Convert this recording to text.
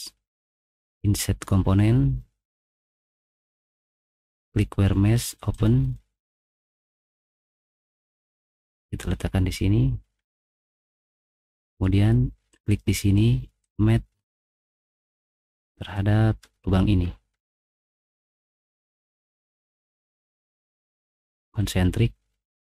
insert komponen, klik where mesh, open, kita letakkan di sini. Kemudian klik di sini matte terhadap lubang ini, konsentrik,